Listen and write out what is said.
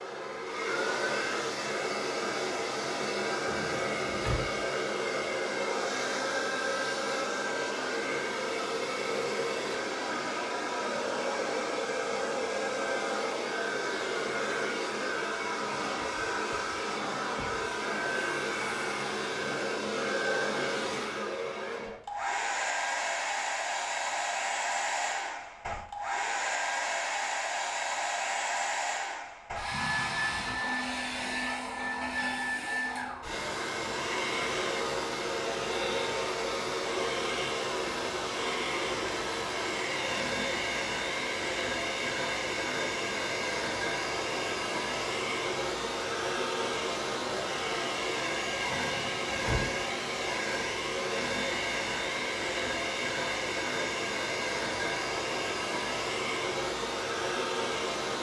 (no speech)